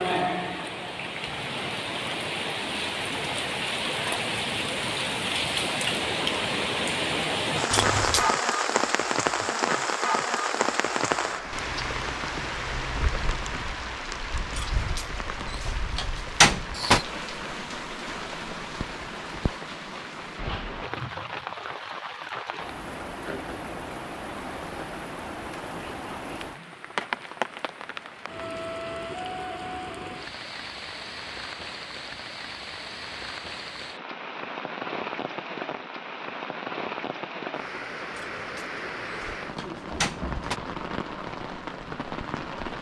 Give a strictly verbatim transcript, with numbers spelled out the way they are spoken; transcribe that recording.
(no speech)